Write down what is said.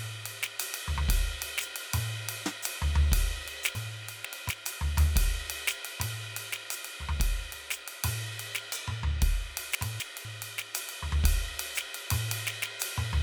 (no speech)